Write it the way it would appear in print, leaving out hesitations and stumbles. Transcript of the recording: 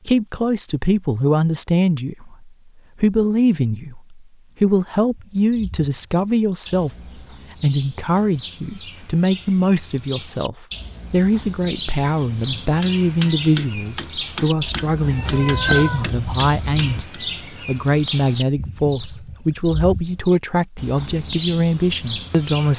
Keep close to people who understand you, who believe in you, who will help you to discover yourself and encourage you to make the most of yourself. There is a great power in the battery of individuals who are struggling for the achievement of high aims, a great magnetic force which will help you to attract the object of your ambition. The